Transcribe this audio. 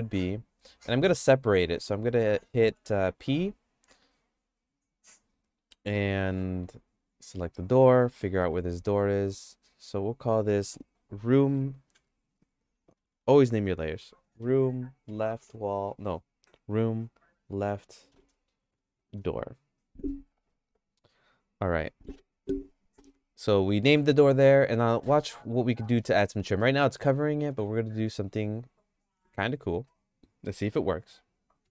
be, and I'm going to separate it. So I'm going to hit P and select the door, figure out where this door is. So we'll call this room. Always name your layers. Room left wall. No, room left door. All right. So we named the door there, and I'll watch what we can do to add some trim. Right now it's covering it, but we're going to do something kind of cool. Let's see if it works.